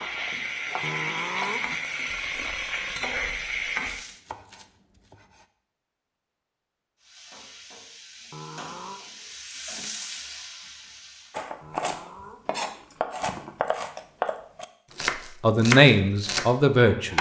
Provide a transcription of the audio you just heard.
are the names of the virtues.